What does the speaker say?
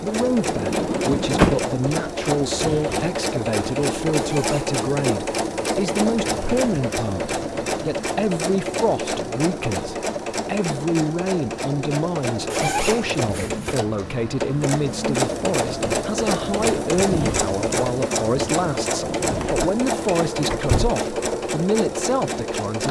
The road bed, which is put the natural soil excavated or filled to a better grade, is the most permanent part. Yet every frost weakens, every rain undermines a portion of it, or located in the midst of the forest, has a high earning power while the forest lasts. But when the forest is cut off, the mill itself declines